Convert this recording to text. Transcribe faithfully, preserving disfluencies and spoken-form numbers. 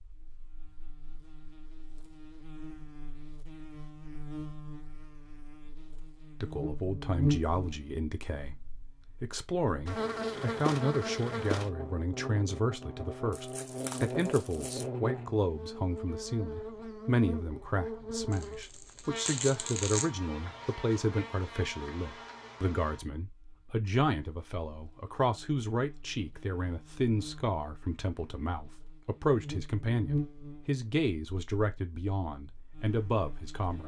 Of old-time geology in decay. Exploring, I found another short gallery running transversely to the first. At intervals, white globes hung from the ceiling, many of them cracked and smashed, which suggested that originally the place had been artificially lit. The guardsman, a giant of a fellow, across whose right cheek there ran a thin scar from temple to mouth, approached his companion. His gaze was directed beyond and above his comrade.